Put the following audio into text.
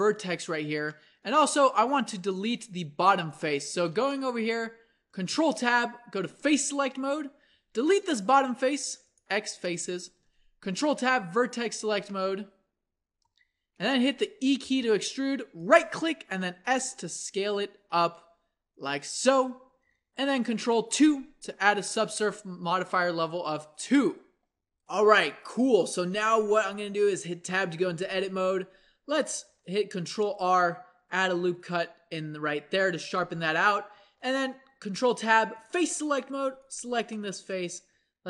vertex right here. And also, I want to delete the bottom face. So going over here, Control Tab, go to Face Select Mode, delete this bottom face, X faces, Control Tab, Vertex Select Mode, and then hit the E key to extrude, right click, and then S to scale it up like so. And then Control 2 to add a subsurf modifier level of 2. Alright, cool. So now what I'm going to do is hit Tab to go into edit mode. Let's hit Control R, add a loop cut in right there to sharpen that out. And then Control Tab, Face Select Mode, selecting this face.